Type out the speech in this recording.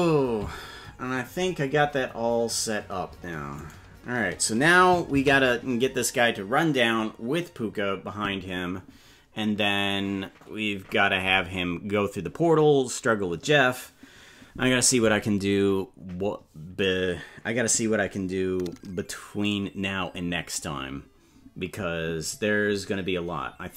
Oh, and I think I got that all set up now. Alright, so now we gotta get this guy to run down with Puka behind him, and then we've gotta have him go through the portal, struggle with Jeff. I gotta see what I can do. I gotta see what I can do between now and next time, because there's gonna be a lot.